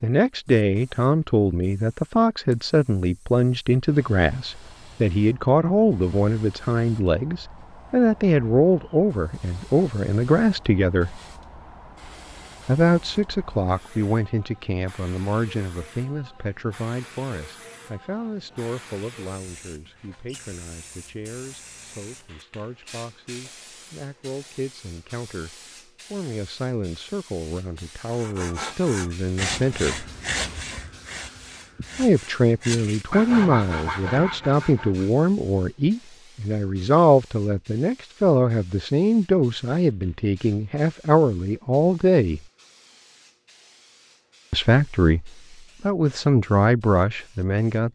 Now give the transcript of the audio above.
The next day Tom told me that the fox had suddenly plunged into the grass, that he had caught hold of one of its hind legs, and that they had rolled over and over in the grass together. About 6 o'clock we went into camp on the margin of a famous petrified forest. I found the store full of loungers who patronized the chairs, soap and starch boxes, mackerel kits and counter, forming a silent circle round a towering stove in the center. I have tramped nearly 20 miles without stopping to warm or eat, and I resolved to let the next fellow have the same dose I had been taking half-hourly all day. Factory, but with some dry brush, the men got